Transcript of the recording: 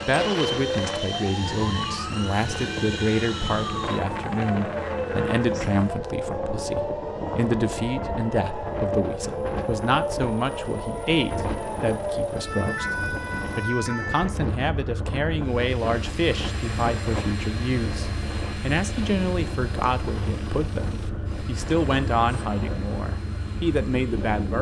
The battle was witnessed by Grady's owners and lasted the greater part of the afternoon and ended triumphantly for Pussy in the defeat and death of the weasel. It was not so much what he ate that the keepers grudged, but he was in the constant habit of carrying away large fish to hide for future use. And as he generally forgot where he had put them, he still went on hiding more. He that made the bad